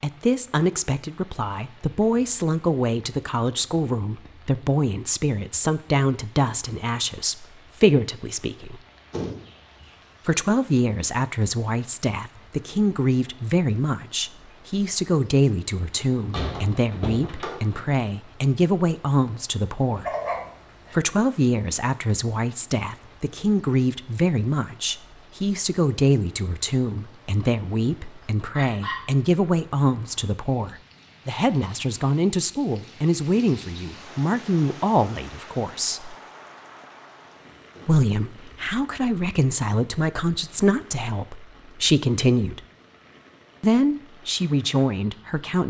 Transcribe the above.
At this unexpected reply, the boys slunk away to the college schoolroom, their buoyant spirits sunk down to dust and ashes, figuratively speaking. For 12 years after his wife's death, the king grieved very much. He used to go daily to her tomb, and there weep and pray and give away alms to the poor. For 12 years after his wife's death, the king grieved very much. He used to go daily to her tomb, and there weep and pray and give away alms to the poor. The headmaster's gone into school and is waiting for you, marking you all late, of course. William, how could I reconcile it to my conscience not to help? She continued. Then she rejoined, her countenance